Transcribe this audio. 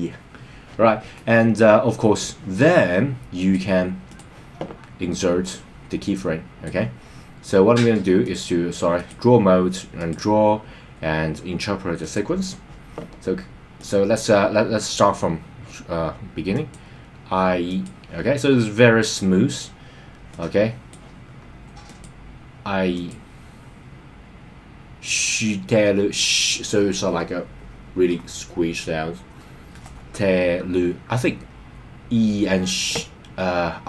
right? And of course, then you can insert the keyframe. Okay, so what I'm going to do is to draw mode and draw and interpret the sequence. So let's start from beginning. Okay, so it's very smooth. Okay, so it's like a really squeezed out. I think E and sh